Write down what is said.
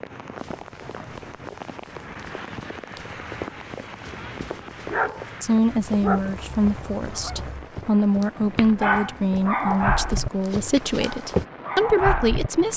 Soon as they emerged from the forest on the more open village green on which the school was situated. "Dr. Buckley, it's Miss